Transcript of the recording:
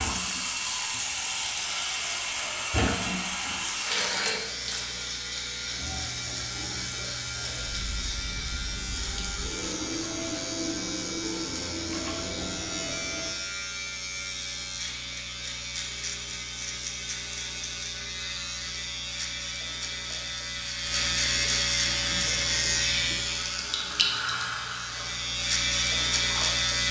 (no speech)